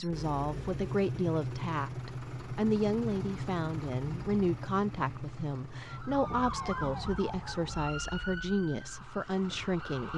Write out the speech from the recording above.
resolve with a great deal of tact, and the young lady found in renewed contact with him no obstacle to the exercise of her genius for unshrinking